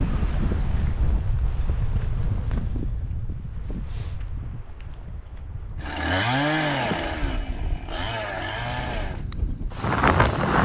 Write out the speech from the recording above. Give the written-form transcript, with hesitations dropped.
(no speech)